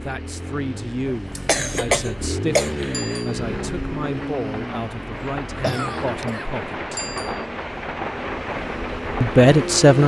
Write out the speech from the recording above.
"That's 3 to you," I said stiffly as I took my ball out of the right-hand bottom pocket. Bed at 7